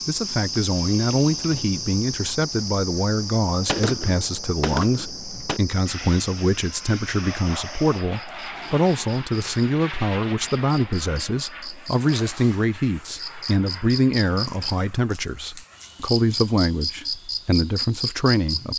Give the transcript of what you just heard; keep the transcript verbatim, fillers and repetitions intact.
This effect is owing not only to the heat being intercepted by the wire gauze as it passes to the lungs, in consequence of which its temperature becomes supportable, but also to the singular power which the body possesses of resisting great heats and of breathing air of high temperatures. Difficulties of language and the difference of training